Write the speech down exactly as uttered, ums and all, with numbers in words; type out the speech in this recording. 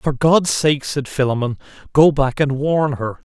"For God's sake," said Philammon, "go back and warn her.